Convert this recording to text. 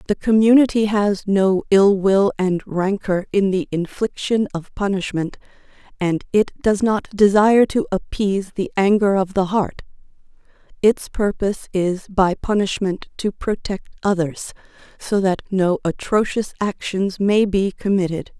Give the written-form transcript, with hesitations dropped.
The community has no ill will and rancor in the infliction of punishment, and it does not desire to appease the anger of the heart. Its purpose is by punishment to protect others, so that no atrocious actions may be committed.